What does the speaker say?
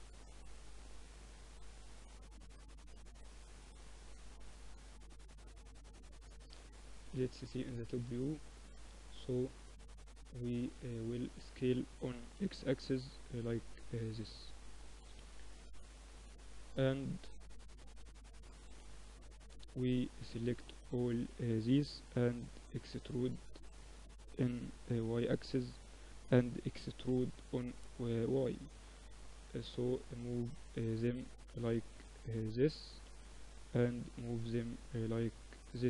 Let's see in the top view. So we will scale on x-axis like this, and we select all these and extrude in y-axis and extrude on y. So move them like this and move them like this.